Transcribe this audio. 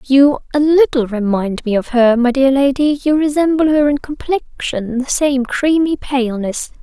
You a little remind me of her, my dear lady. You resemble her in complexion, the same creamy paleness.